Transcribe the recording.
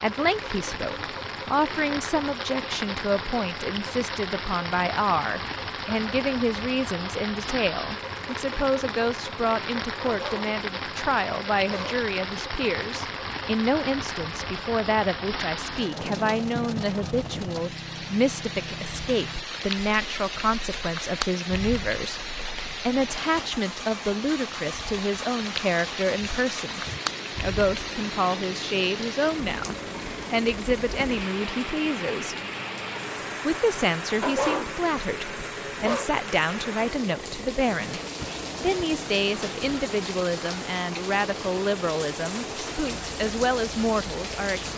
At length he spoke, offering some objection to a point insisted upon by R, and giving his reasons in detail. And suppose a ghost brought into court demanded trial by a jury of his peers. In no instance before that of which I speak have I known the habitual mystific escape the natural consequence of his maneuvers, an attachment of the ludicrous to his own character and person. A ghost can call his shade his own now, and exhibit any mood he pleases. With this answer he seemed flattered, and sat down to write a note to the Baron. In these days of individualism and radical liberalism, spooks as well as mortals are